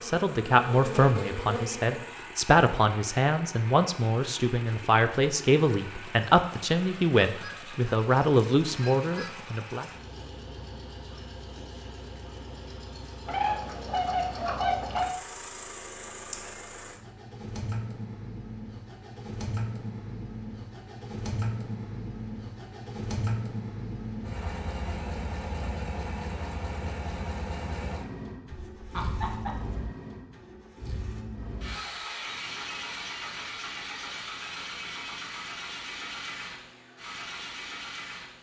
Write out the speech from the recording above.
settled the cap more firmly upon his head, spat upon his hands, and once more, stooping in the fireplace, gave a leap, and up the chimney he went, with a rattle of loose mortar and a black...